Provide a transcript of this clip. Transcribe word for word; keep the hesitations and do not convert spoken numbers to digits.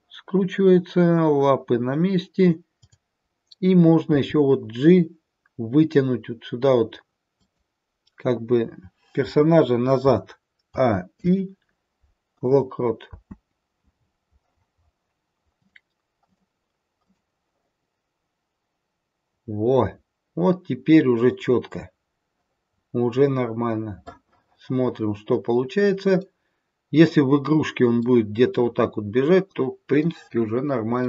скручивается, лапы на месте. И можно еще вот G вытянуть вот сюда вот как бы персонажа назад. А, и локрот. Во, вот теперь уже четко. Уже нормально. Смотрим, что получается. Если в игрушке он будет где-то вот так вот бежать, то в принципе уже нормально.